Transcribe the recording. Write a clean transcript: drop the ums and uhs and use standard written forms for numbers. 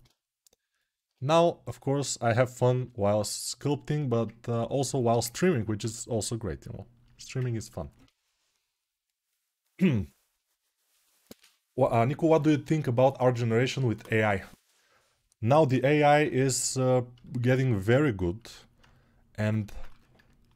Now, of course, I have fun while sculpting, but also while streaming, which is also great, you know. Streaming is fun. Nico, what do you think about our generation with AI? Now the AI is getting very good, and